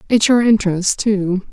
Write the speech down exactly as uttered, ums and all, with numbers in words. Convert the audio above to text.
It's your interest, too.